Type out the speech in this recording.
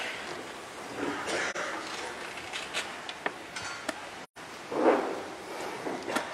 (no speech)